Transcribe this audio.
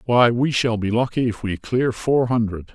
Why, we shall be lucky if we clear 400.